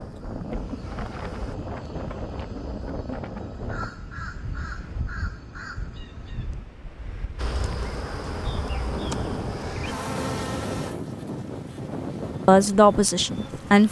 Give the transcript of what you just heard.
The opposition, and